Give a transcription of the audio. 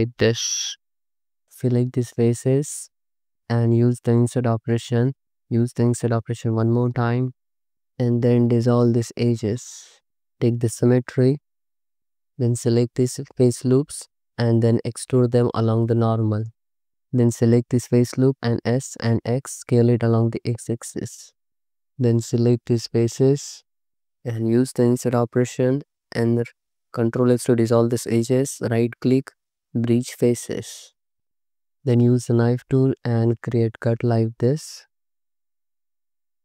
dish. Select these faces and use the insert operation. Use the insert operation one more time and then dissolve these edges. Take the symmetry, then select these face loops and then extrude them along the normal. Then select this face loop and S and X, scale it along the x-axis. Then select these faces and use the insert operation and Ctrl X to dissolve these edges. Right click, bridge faces. Then use the knife tool and create cut like this.